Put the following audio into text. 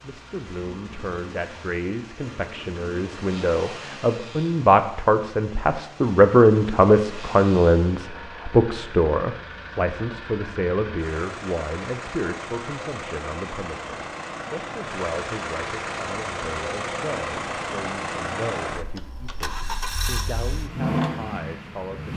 Mr. Bloom turned at Gray's confectioner's window of unbought tarts and passed the Reverend Thomas Conlon's bookstore, licensed for the sale of beer, wine, and spirits for consumption on the premises. Just as well his wife had found a barrel of shells, so you can know what he's eating. His downcast eyes followed the